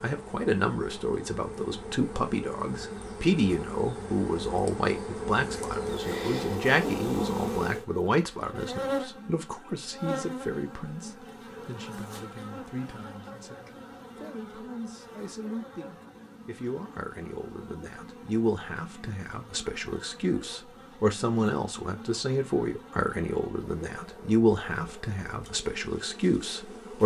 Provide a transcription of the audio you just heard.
I have quite a number of stories about those two puppy dogs. Petey, you know, who was all white with a black spot on his nose, and Jackie, who was all black with a white spot on his nose. But of course, he's a fairy prince. Then she bowed again 3 times and said, "Fairy prince, I salute thee." If you are any older than that, you will have to have a special excuse, or someone else will have to say it for you. Are any older than that, you will have to have a special excuse.